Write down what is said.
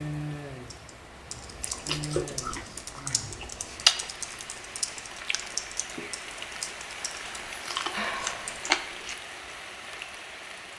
(no speech)